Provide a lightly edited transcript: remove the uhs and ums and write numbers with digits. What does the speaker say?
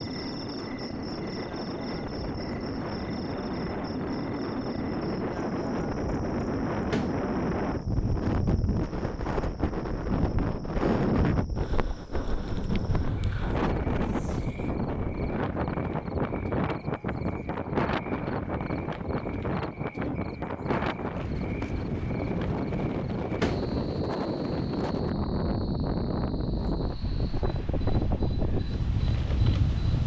(no speech)